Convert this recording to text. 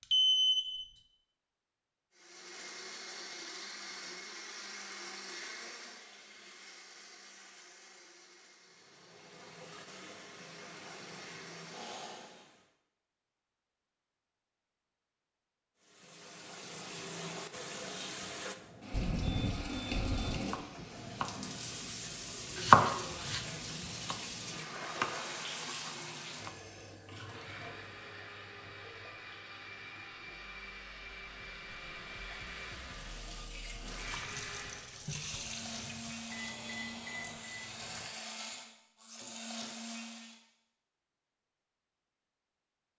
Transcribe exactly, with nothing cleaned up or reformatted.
(no speech)